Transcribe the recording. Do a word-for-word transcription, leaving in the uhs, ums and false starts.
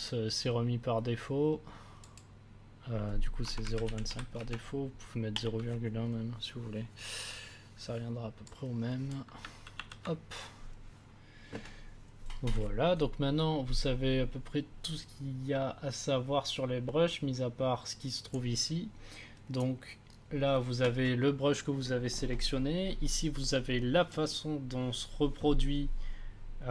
c'est remis par défaut. Euh, du coup c'est zéro virgule vingt-cinq par défaut. Vous pouvez mettre zéro virgule un même si vous voulez. Ça reviendra à peu près au même. Hop. Voilà, donc maintenant vous savez à peu près tout ce qu'il y a à savoir sur les brushes, mis à part ce qui se trouve ici. Donc là vous avez le brush que vous avez sélectionné. Ici vous avez la façon dont se reproduit